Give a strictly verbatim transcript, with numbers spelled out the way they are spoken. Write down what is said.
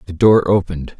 The door opened.